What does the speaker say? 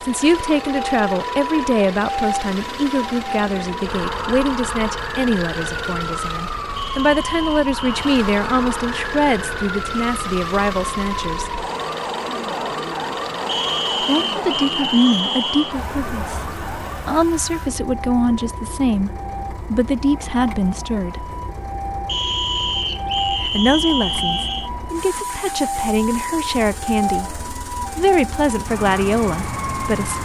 Since you've taken to travel every day about post time, an eager group gathers at the gate, waiting to snatch any letters of foreign design. And by the time the letters reach me, they are almost in shreds through the tenacity of rival snatchers. What had a different meaning, a deeper purpose? On the surface it would go on just the same, but the deeps had been stirred. And those are lessons, and gets a touch of petting and her share of candy. Very pleasant for Gladiola, but